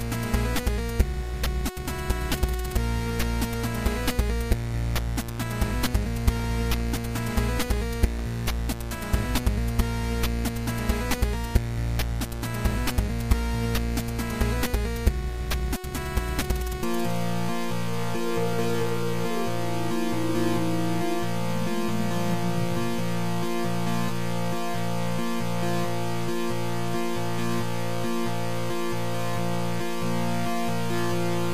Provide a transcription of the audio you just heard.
(no speech)